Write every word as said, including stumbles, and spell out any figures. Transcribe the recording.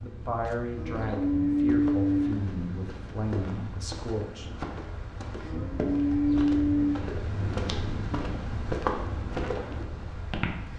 The fiery dragon, fearful fiend with flame, the scorch.